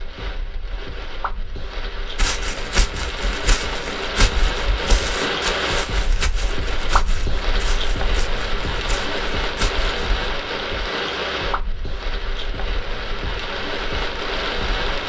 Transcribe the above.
(no speech)